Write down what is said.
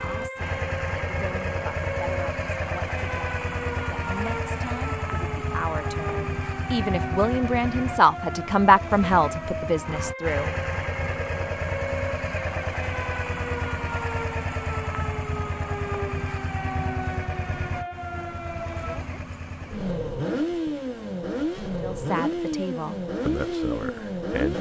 Awesome. We're going to get better at this once again. But next time, it will be our turn. Even if William Brand himself had to come back from hell to put the business through. Real sad at the table. That's our end.